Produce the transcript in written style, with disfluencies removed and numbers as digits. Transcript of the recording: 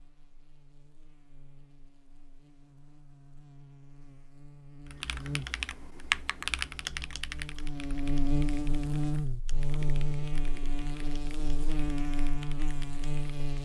(no speech)